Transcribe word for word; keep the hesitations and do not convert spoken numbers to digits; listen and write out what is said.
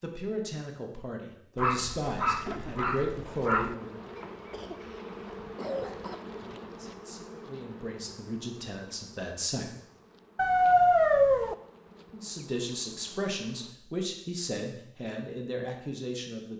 The puritanical party, though disguised, had a great authority over the as it secretly embraced the rigid tenets of that sect. Seditious expressions, which, he said, had, in their accusation of the